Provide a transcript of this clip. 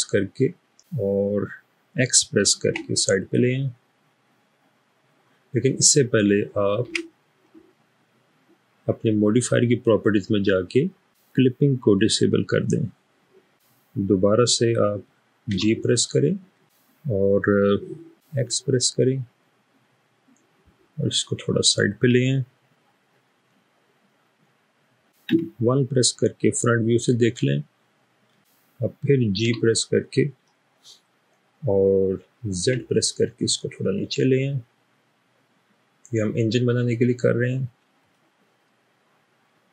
करके और X press करके साइड पे ले आए। लेकिन इससे पहले आप अपने मॉडिफायर की प्रॉपर्टीज में जाके क्लिपिंग को डिसेबल कर दें। दोबारा से आप G प्रेस करें और X प्रेस करें और इसको थोड़ा साइड पे ले आए। 1 प्रेस करके फ्रंट व्यू से देख लें। अब फिर G प्रेस करके और Z प्रेस करके इसको थोड़ा नीचे ले आए। ये हम इंजन बनाने के लिए कर रहे हैं।